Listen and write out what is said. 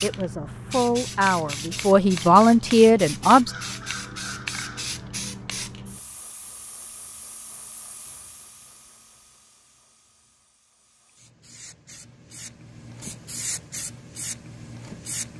It was a full hour before he volunteered and